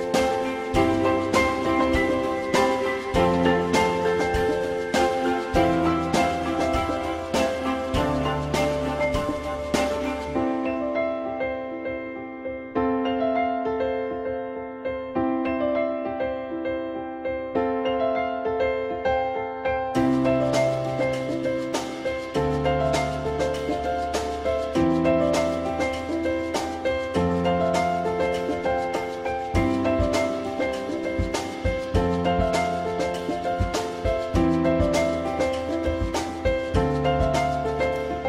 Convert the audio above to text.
(no speech)